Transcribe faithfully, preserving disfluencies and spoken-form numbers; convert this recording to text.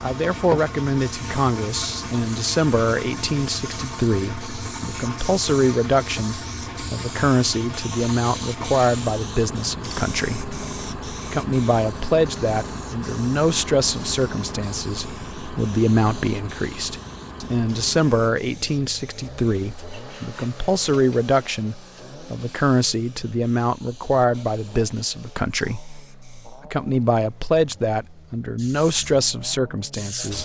I therefore recommended to Congress in December eighteen sixty-three the compulsory reduction of the currency to the amount required by the business of the country, accompanied by a pledge that, under no stress of circumstances, would the amount be increased. In December eighteen sixty-three, the compulsory reduction of the currency to the amount required by the business of the country, accompanied by a pledge that, under no stress of circumstances,